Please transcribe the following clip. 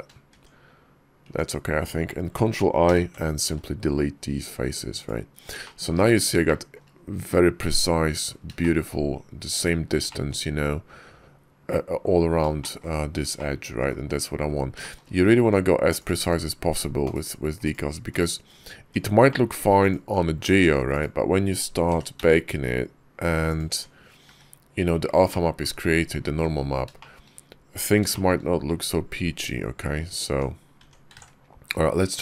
That's okay, I think. And Control-I and simply delete these faces, right? So now you see I got very precise, beautiful, the same distance, you know, all around this edge, right? And that's what I want. You really want to go as precise as possible with decals, because it might look fine on a geo, right? But when you start baking it and, you know, the alpha map is created, the normal map, things might not look so peachy, okay? So, all right, let's